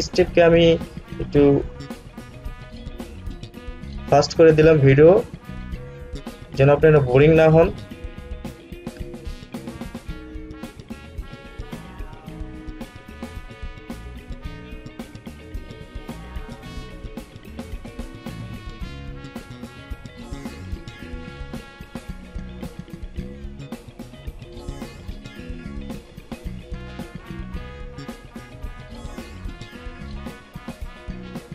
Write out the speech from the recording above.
স্টেপকে আমি একটু ফাস্ট করে দিলাম ভিডিও, যেন আপনারা বোরিং না হন।